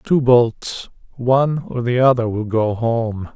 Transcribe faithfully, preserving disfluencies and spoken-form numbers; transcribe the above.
two bolts, one or the other will go home.